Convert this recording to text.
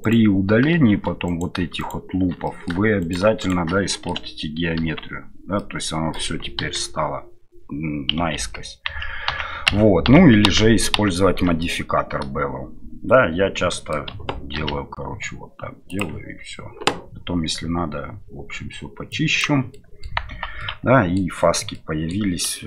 При удалении потом вот этих вот лупов вы обязательно, да, испортите геометрию. Да, то есть оно все теперь стало наискось. Вот. Ну или же использовать модификатор Bevel. Да, я часто делаю, короче, вот так делаю и все. Потом, если надо, в общем, все почищу. Да, и фаски появились